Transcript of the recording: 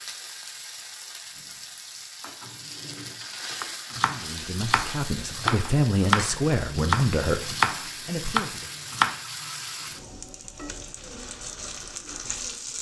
The domestic happiness of her family and the square were known to her, and appealed to her.